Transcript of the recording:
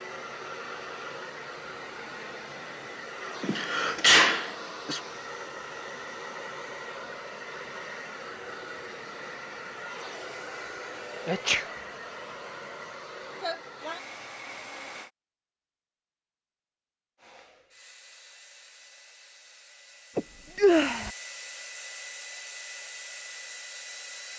Achoo.